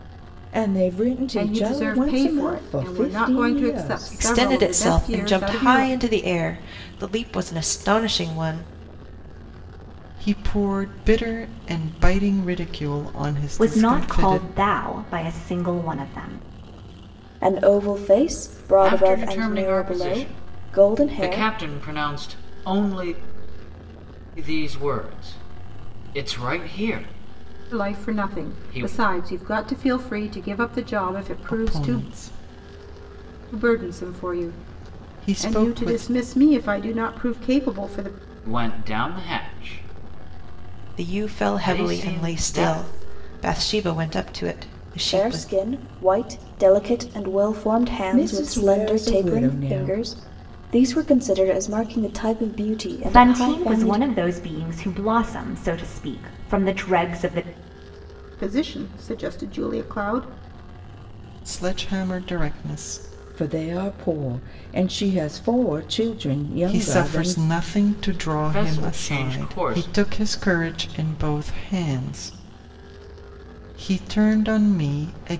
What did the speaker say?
And they've written to each other once a month for 15 years. Extended itself and jumped high into the air. The leap was an astonishing one. He poured bitter and biting ridicule on his was not called thou by a single one of them. An oval face, broad above and narrow below, golden hair. The captain pronounced only these words. It's right here. Life for nothing. Besides, you've got to feel free to give up the job if it proves too burdensome for you. And you to dismiss me if I do not prove capable for the... Went down the hatch. The ewe fell heavily and lay still. Bathsheba went up to it. Fair skin, white, delicate, and well-formed hands with slender, tapering fingers. These were considered as marking the type of beauty. And Fantine was one of those beings who blossom, so to speak, from the dregs of the... Position, suggested Julia Cloud. Sledgehammer directness. For they are poor, and she has 4 children younger. He suffers nothing to draw him aside. He took his courage in both hands. He turned on me a